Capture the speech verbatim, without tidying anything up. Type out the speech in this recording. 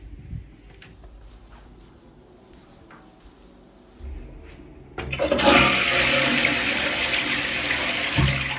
(no speech)